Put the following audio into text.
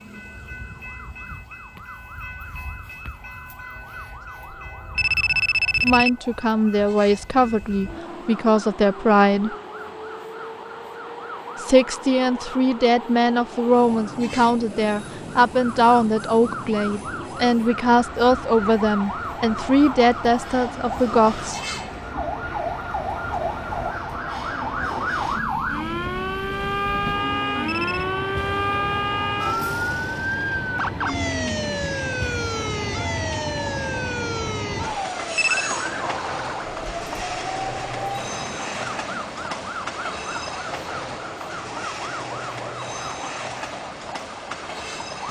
Mind to come their ways covertly because of their pride. 60 and 3 dead men of the Romans we counted there, up and down that oak glade, and we cast earth over them, and 3 dead dastards of the Goths.